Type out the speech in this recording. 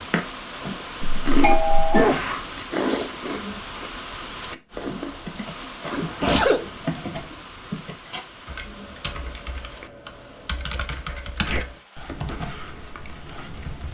(no speech)